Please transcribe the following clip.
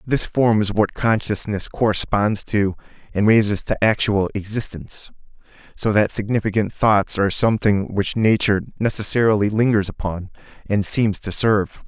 This forms what consciousness corresponds to and raises to actual existence, so that significant thoughts are something which nature necessarily lingers upon and seems to serve.